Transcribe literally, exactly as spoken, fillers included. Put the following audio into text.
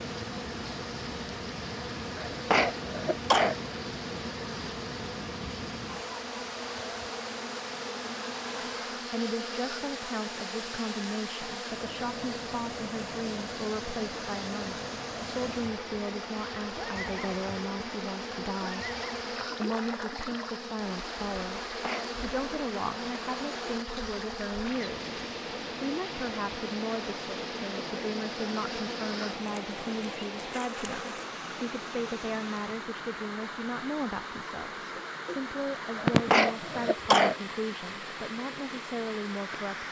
And it is just on account of this condemnation that the shocking spots in her dreams were replaced by a moment. The soldier in the field does not ask either whether or not he wants to die. A moment of painful silence follows. We don't get along, and I haven't exchanged a word with her in years. We might perhaps ignore the sort of thing if the dreamers did not confirm those nagging tendencies ascribed to them. We could say that they are matters which the dreamers do not know about themselves. Simpler as well as more satisfying conclusion, but not necessarily more correct